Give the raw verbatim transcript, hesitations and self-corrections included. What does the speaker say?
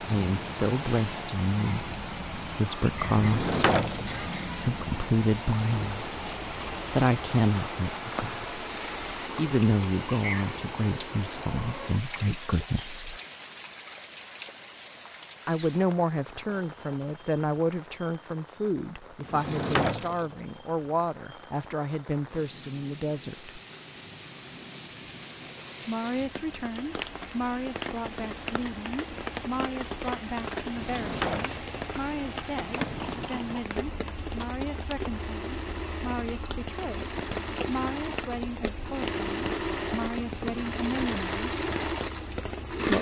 I am so blessed to know you, whispered Carl, so completed by you, that I cannot let you go, even though you go on to great usefulness and great goodness. I would no more have turned from it than I would have turned from food if I had been starving, or water after I had been thirsting in the desert. Marius returned. Marius brought back bleeding. Marius brought back from the burial. Marius dead, then living. Marius reconciled. Marius betrayed. Marius wedding a poetry. Marius wedding a millionaire.